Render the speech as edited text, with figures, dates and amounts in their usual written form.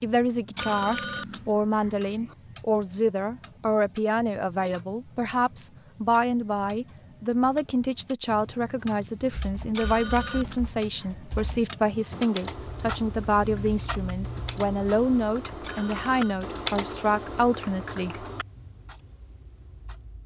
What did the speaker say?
If there is a guitar, or mandolin, or zither, or a piano available, perhaps by and by the mother can teach the child to recognize the difference in the vibratory sensation perceived by his fingers touching the body of the instrument when a low note and a high note are struck alternately.